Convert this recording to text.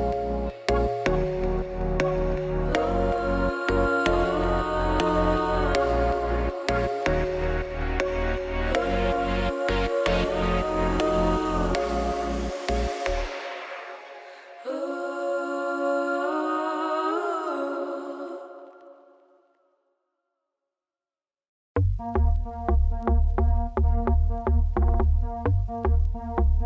(no speech)